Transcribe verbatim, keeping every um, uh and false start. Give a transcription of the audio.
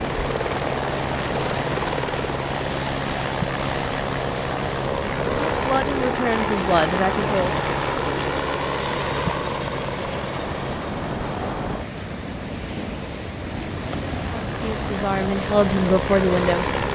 Blood returned his blood, that is all. Seized his arm and held him before the window.